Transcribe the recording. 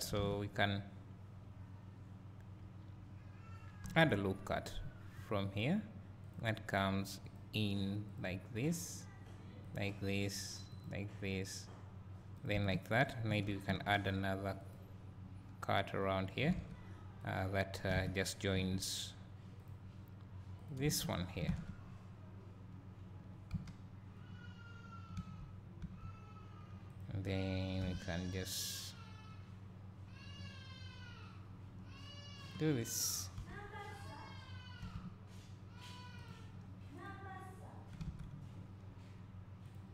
So we can add a loop cut from here that comes in like this, like this, like this, then like that. Maybe we can add another cut around here that just joins this one here. And then we can just do this.